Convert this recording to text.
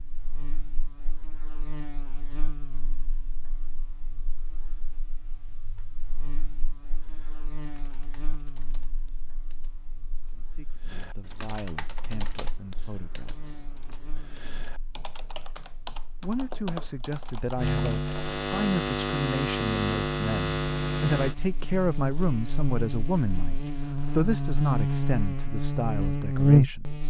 The vilest pamphlets and photographs. One or two have suggested that I have a finer discrimination than most men, and that I take care of my room somewhat as a woman might, though this does not extend to the style of decorations.